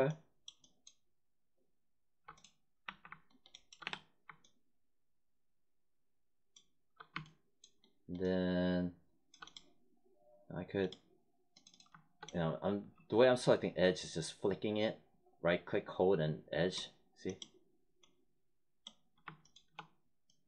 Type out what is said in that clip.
Then I could, the way I'm selecting edge is just flicking it, right click, hold, and edge. See?